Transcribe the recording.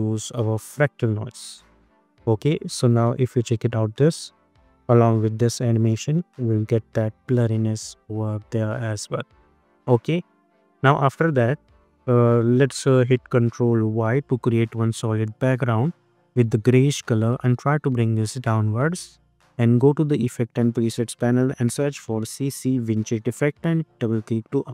use our fractal noise. Okay, so now if you check it out, this along with this animation, we'll get that blurriness over there as well. Okay, now after that, let's hit Ctrl Y to create one solid background with the grayish color and try to bring this downwards, and go to the effect and presets panel and search for CC Vignette effect and double click to